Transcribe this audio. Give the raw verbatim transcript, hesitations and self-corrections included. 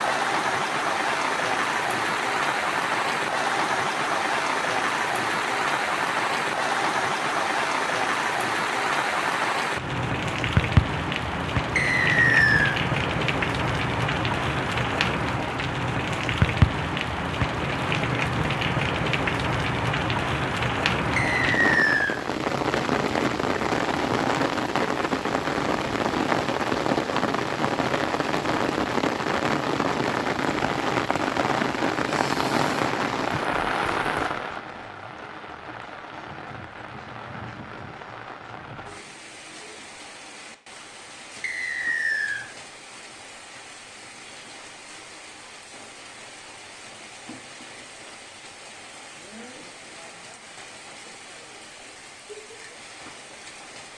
(no speech)